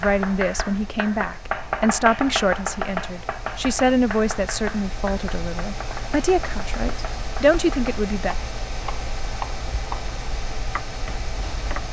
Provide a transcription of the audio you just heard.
writing this when he came back, and stopping short as he entered, she said in a voice that certainly faltered a little, "My dear Cartwright, don't you think it would be better